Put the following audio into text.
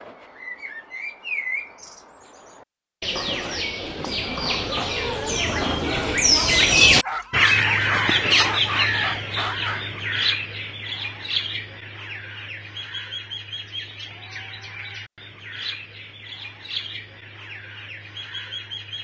(no speech)